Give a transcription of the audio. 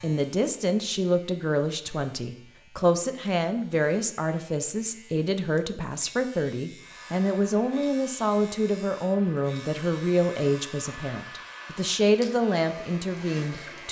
In the distance she looked a girlish 20. Close at hand various artifices aided her to pass for 30, and it was only in the solitude of her own room that her real age was apparent. But the shade of the lamp intervened to